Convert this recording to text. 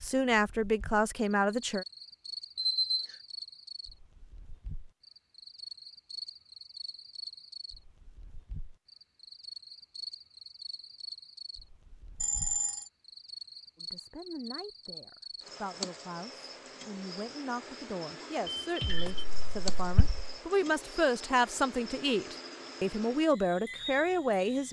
Soon after, Big Klaus came out of the church. To spend the night there, thought Little Klaus, when he went and knocked at the door. Yes, certainly, said the farmer, but we must first have something to eat. Gave him a wheelbarrow to carry away his